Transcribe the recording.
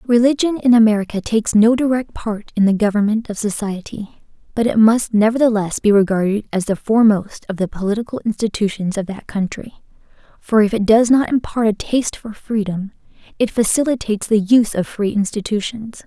Religion in America takes no direct part in the government of society, but it must nevertheless be regarded as the foremost of the political institutions of that country. For if it does not impart a taste for freedom, it facilitates the use of free institutions.